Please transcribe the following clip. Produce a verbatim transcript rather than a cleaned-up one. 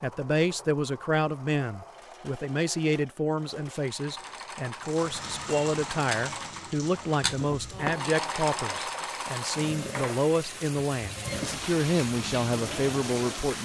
At the base there was a crowd of men, with emaciated forms and faces, and coarse, squalid attire, who looked like the most abject paupers, and seemed the lowest in the land. To secure him we shall have a favorable report